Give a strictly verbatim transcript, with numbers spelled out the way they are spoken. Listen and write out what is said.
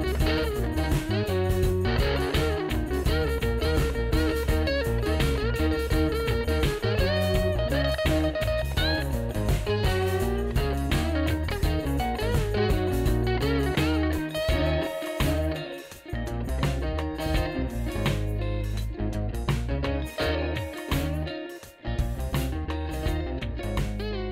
(no speech)